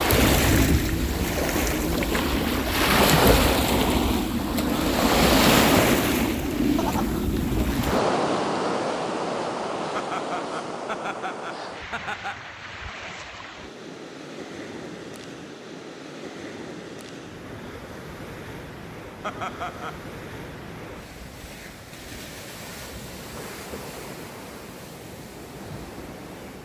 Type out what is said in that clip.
(no speech)